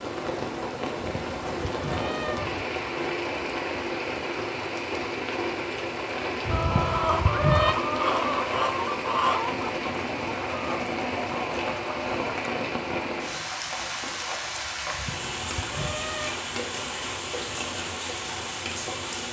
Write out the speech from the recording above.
(no speech)